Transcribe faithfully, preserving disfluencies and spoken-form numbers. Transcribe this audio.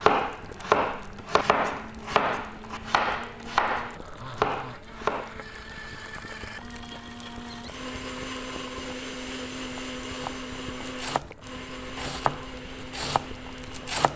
(no speech)